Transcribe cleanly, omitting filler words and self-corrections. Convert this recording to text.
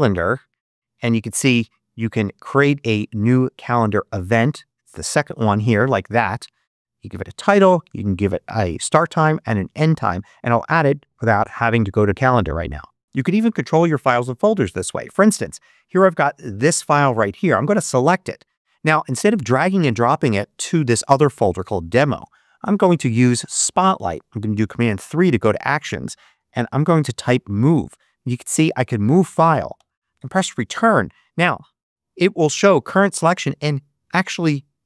calendar, and you can see you can create a new calendar event. It's the second one here, like that. You give it a title, you can give it a start time and an end time, and I'll add it without having to go to calendar right now. You can even control your files and folders this way. For instance, here I've got this file right here. I'm going to select it. Now, instead of dragging and dropping it to this other folder called Demo, I'm going to use Spotlight. I'm going to do Command 3 to go to Actions, and I'm going to type Move. You can see I can move file and press Return. Now, it will show current selection and actually